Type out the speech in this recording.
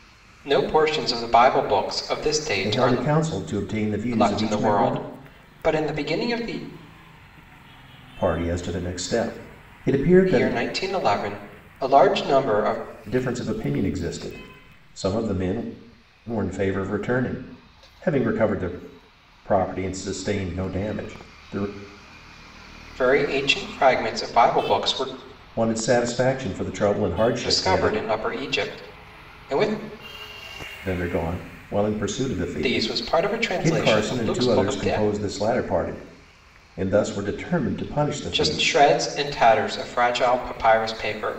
No portions of the Bible books of this date are council to obtain the views left in the world, but in the beginning of the party as to the next step, it appeared that in 1911, a large number of difference of opinion existed. Some of the men were in favor of returning, having recovered their property and sustained no damage. The very ancient fragments of Bible books were wanted satisfaction for the trouble and hardship discovered in Upper Egypt, and with then they're gone, while in pursuit of the thief. These was part of a translation Kit Carson of Luke's and two others composed this latter party, and thus were determined to punish the thief. Just shreds and tatters of fragile papyrus paper